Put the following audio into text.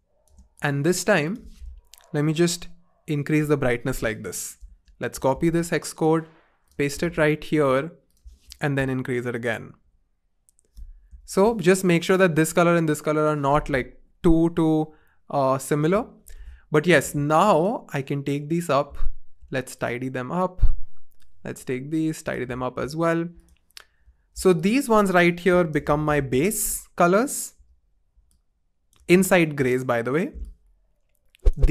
And this time, let me just increase the brightness like this. Let's copy this hex code, paste it right here, and then increase it again. So just make sure that this color and this color are not like too similar. But yes, now I can take these up. Let's tidy them up. Let's take these, tidy them up as well. So these ones right here become my base colors. Inside grays, by the way.